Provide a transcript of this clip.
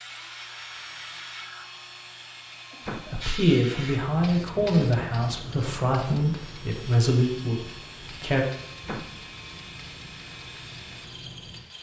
appeared from behind a corner of the house with a frightened yet resolute look, carrying